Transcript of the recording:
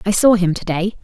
I saw him today.